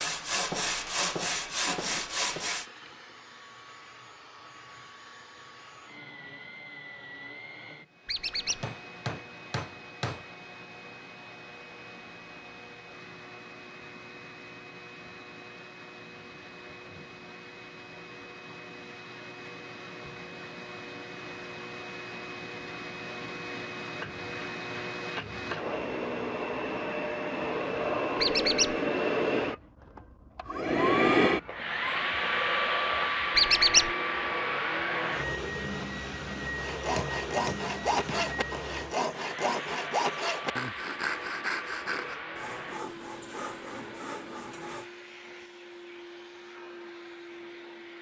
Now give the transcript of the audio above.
(no speech)